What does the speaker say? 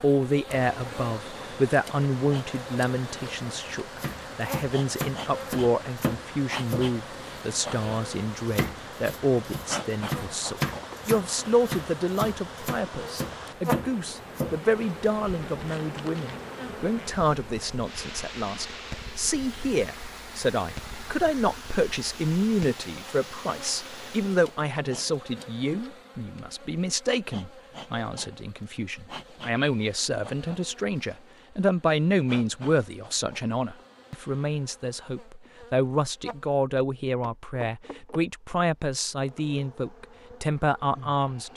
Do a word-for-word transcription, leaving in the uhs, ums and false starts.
all the air above with their unwonted lamentations shook, the heavens in uproar and confusion moved, the stars in dread their orbits then forsook. You have slaughtered the delight of Priapus, a goose, the very darling of married women. Growing tired of this nonsense at last, see here, said I, could I not purchase immunity for a price, even though I had assaulted you? You must be mistaken, I answered in confusion. I am only a servant and a stranger, and am by no means worthy of such an honour. If remains there's hope, thou rustic god, O hear our prayer. Great Priapus, I thee invoke, temper our arms